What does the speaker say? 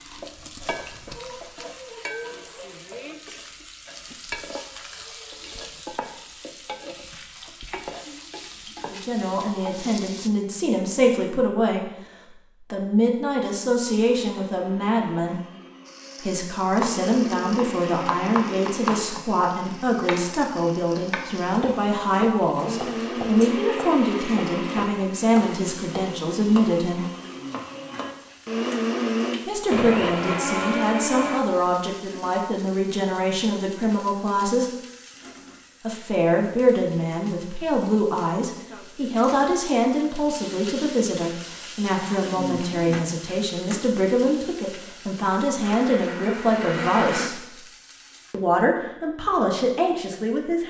Sì. The General and the attendants had seen him safely put away. The midnight association with a madman. His car set him down before the iron gates of a squat and ugly stucco building, surrounded by high walls, and the uniformed attendant, having examined his credentials, admitted him. Mr. Briggerland, it seemed, had some other object in life than the regeneration of the criminal classes. A fair, bearded man, with pale blue eyes, he held out his hand impulsively to the visitor, and after a momentary hesitation Mr. Briggerland took it, and found his hand in a grip like a vice. Water and polished it anxiously with his